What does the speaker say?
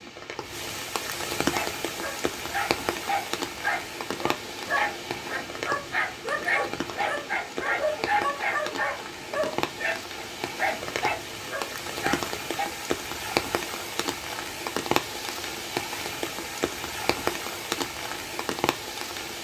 (no speech)